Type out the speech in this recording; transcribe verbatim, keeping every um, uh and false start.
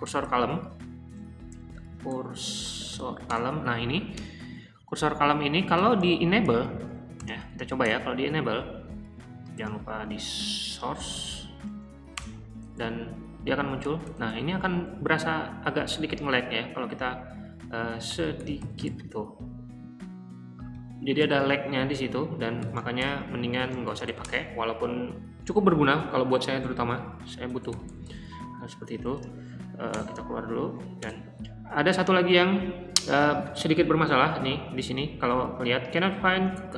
kursor kalem, kursor kalem. Nah ini kursor kalem ini kalau di enable, ya kita coba ya, kalau di enable jangan lupa di source dan dia akan muncul. Nah ini akan berasa agak sedikit nge-lag ya kalau kita uh, sedikit tuh. Jadi ada lag-nya di situ dan makanya mendingan nggak usah dipakai, walaupun cukup berguna kalau buat saya, terutama saya butuh hal seperti itu. Uh, kita keluar dulu. Dan ada satu lagi yang uh, sedikit bermasalah nih di sini, kalau lihat cannot find